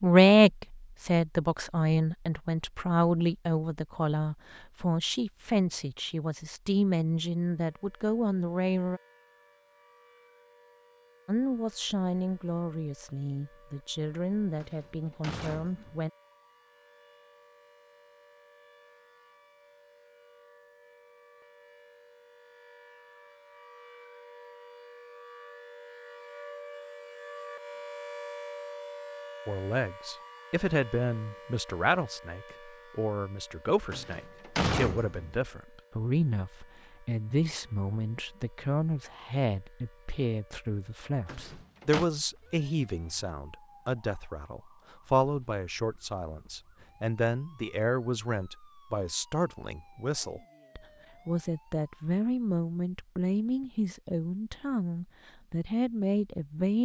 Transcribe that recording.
"Rag," said the Box Iron, and went proudly over the collar, for she fancied she was a steam engine that would go on the railroad. The sun was shining gloriously. The children that had been confirmed went or legs. If it had been Mr. Rattlesnake or Mr. Gopher Snake, it would have been different. Sure enough, at this moment the Colonel's head appeared through the flaps. There was a heaving sound, a death rattle, followed by a short silence, and then the air was rent by a startling whistle. Was at that very moment blaming his own tongue that had made a vain